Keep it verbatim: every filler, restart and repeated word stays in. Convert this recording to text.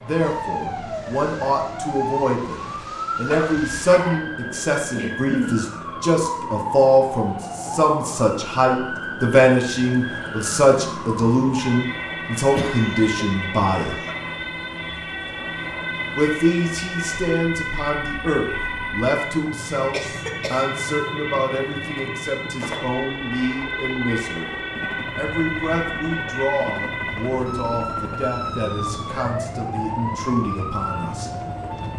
Therefore, one ought to avoid them, and every sudden excessive grief is just a fall from some such height, the vanishing of such a delusion, its whole condition by it. With these he stands upon the earth, left to himself, uncertain about everything except his own need and misery. Every breath we draw wards off the death that is constantly intruding upon us.